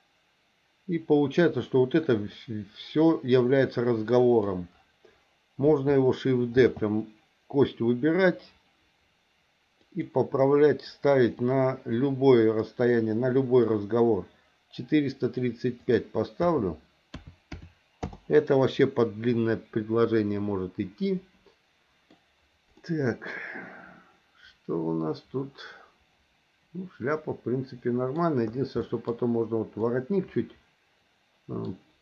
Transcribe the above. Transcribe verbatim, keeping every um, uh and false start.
И получается, что вот это все является разговором. Можно его Shift-D прям кость выбирать и поправлять, ставить на любое расстояние, на любой разговор. четыреста тридцать пять поставлю. Это вообще под длинное предложение может идти. Так, что у нас тут? Ну, шляпа в принципе нормальная. Единственное, что потом можно вот воротник чуть